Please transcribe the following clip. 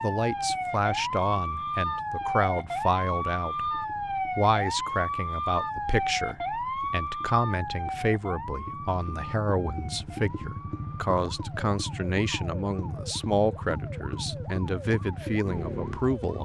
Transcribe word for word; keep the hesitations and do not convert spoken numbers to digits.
The lights flashed on, and the crowd filed out, wisecracking about the picture and commenting favorably on the heroine's figure, caused consternation among the small creditors and a vivid feeling of approval